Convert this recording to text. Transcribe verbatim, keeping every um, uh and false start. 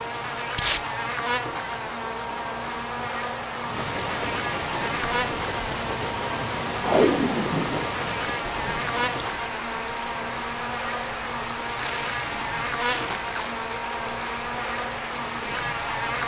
(no speech)